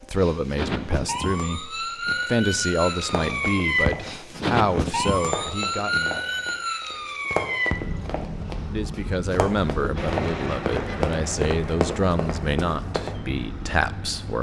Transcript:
Thrill of amazement passed through me. Fantasy all this might be, but how, if so, had he gotten it? It is because I remember, but I would love it, that I say those drums may not be taps for